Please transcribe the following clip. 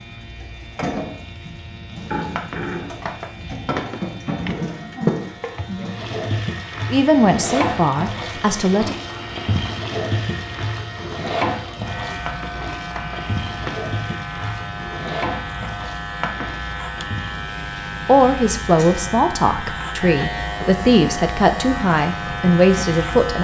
Even went so far as to let or his flow of small talk. Tree the thieves had cut too high and wasted a foot and